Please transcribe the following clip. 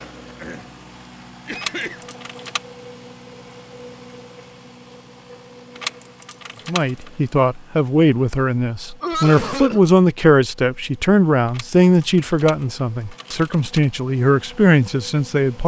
Might, he thought, have weighed with her in this. When her foot was on the carriage step, she turned round, saying that she'd forgotten something. Circumstantially, her experiences since they had